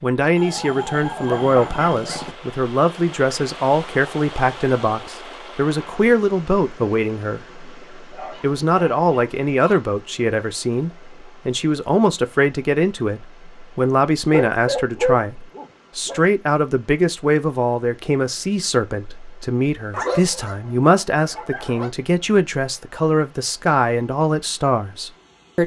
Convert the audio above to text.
When Dionysia returned from the royal palace, with her lovely dresses all carefully packed in a box, there was a queer little boat awaiting her. It was not at all like any other boat she had ever seen, and she was almost afraid to get into it, when Labismena asked her to try it. Straight out of the biggest wave of all there came a sea serpent to meet her. "This time you must ask the king to get you a dress the color of the sky and all its stars."